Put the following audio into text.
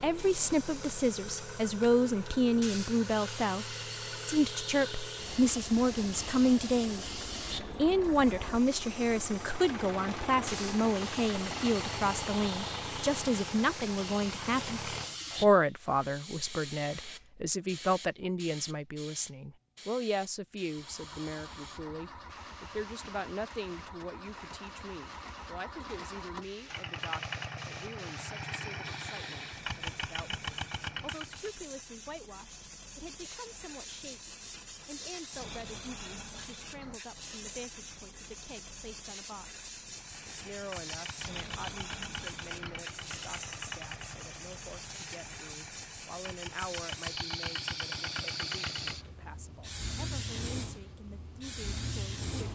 Every snip of the scissors, as Rose and Peony and Bluebell fell, seemed to chirp, "Mrs. Morgan's coming today." Anne wondered how Mr. Harrison could go on placidly mowing hay in the field across the lane, just as if nothing were going to happen. "Horrid, Father," whispered Ned, as if he felt that Indians might be listening. "Well, yes, a few," said the American coolly, "but they're just about nothing to what you could teach me. Though I think it was either me or the doctor, but we were in such a state of excitement that it's doubtful." Although scrupulously whitewashed, it had become somewhat shaky, and Anne felt rather dubious as she scrambled up from the vantage point of the keg placed on a box. "It's narrow enough, and it oughtn't to take many minutes to stock the stack so that no horse could get through, while in an hour it might be made so that it would take a week to make it passable." Ever her namesake and the Bluebeard story appeared